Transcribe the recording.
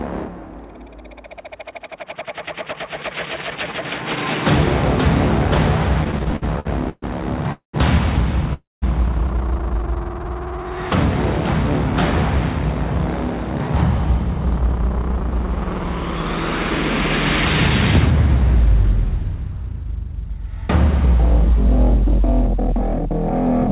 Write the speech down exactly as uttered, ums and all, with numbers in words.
(no speech)